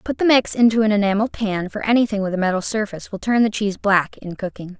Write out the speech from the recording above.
Put the mix into an enamel pan for anything with a metal surface will turn the cheese black in cooking.